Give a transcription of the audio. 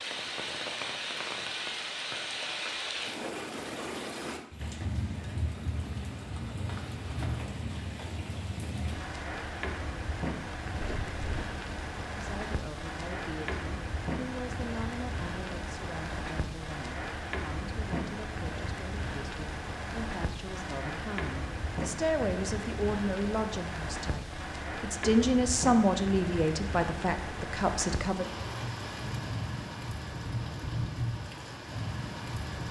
The stairway was of the ordinary lodging house type, its dinginess somewhat alleviated by the fact that the cups had covered